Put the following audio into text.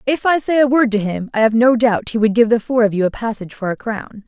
If I say a word to him, I have no doubt he would give the 4 of you a passage for a crown.